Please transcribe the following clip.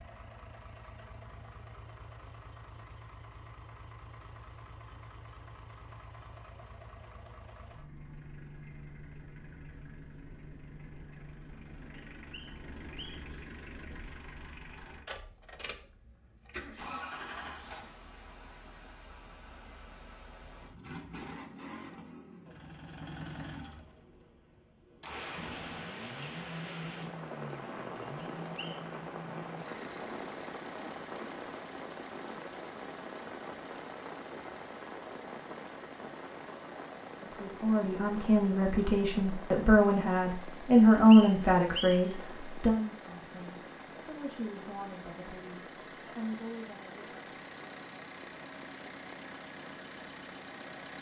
Or the uncanny reputation that Berwyn had, in her own emphatic phrase, done something for which he was wanted by the police, and believed that